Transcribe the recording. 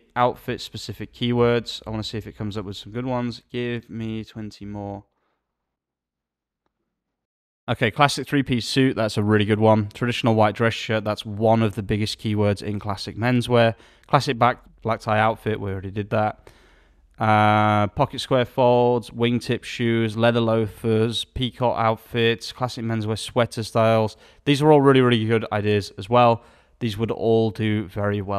outfit specific keywords. I want to see if it comes up with some good ones. Give me 20 more. Okay, classic 3-piece suit, that's a really good one. Traditional white dress shirt, that's one of the biggest keywords in classic menswear. Classic black tie outfit, we already did that. Pocket square folds, wingtip shoes, leather loafers, peacock outfits, classic menswear sweater styles. These are all really, really good ideas as well. These would all do very well.